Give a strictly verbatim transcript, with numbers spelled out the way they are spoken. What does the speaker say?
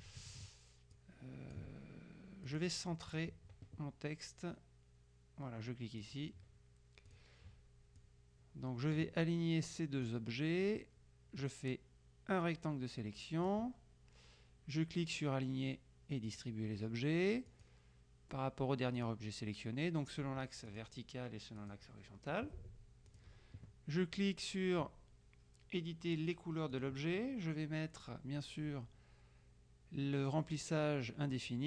Euh, je vais centrer mon texte. Voilà, je clique ici. Donc je vais aligner ces deux objets. Je fais un rectangle de sélection. Je clique sur aligner et distribuer les objets par rapport au dernier objet sélectionné, donc selon l'axe vertical et selon l'axe horizontal. Je clique sur éditer les couleurs de l'objet. Je vais mettre bien sûr le remplissage indéfini.